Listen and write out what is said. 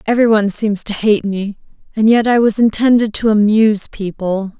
Everyone seems to hate me, and yet I was intended to amuse people.